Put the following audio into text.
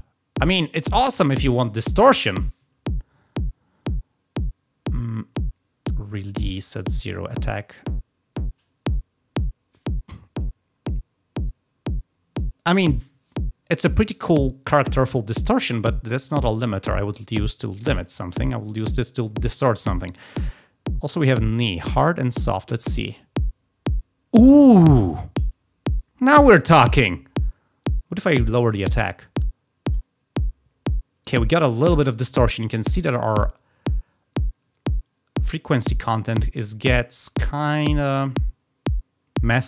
I mean, it's awesome if you want distortion. Release at 0 attack. I mean, it's a pretty cool characterful distortion, but that's not a limiter I would use to limit something. I will use this to distort something. Also, we have knee, hard and soft. Let's see. Ooh! Now we're talking! What if I lower the attack? Okay, we got a little bit of distortion. You can see that our frequency content gets kind of messy.